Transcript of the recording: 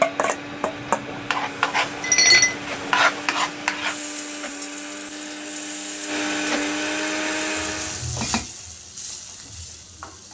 (no speech)